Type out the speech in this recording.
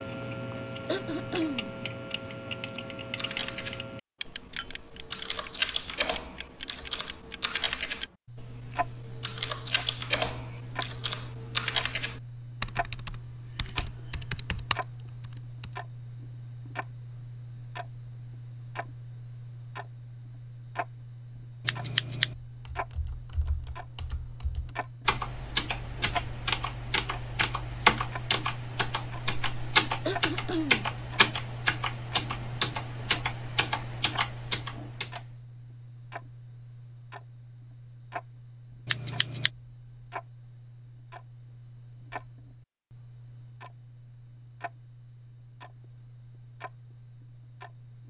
(no speech)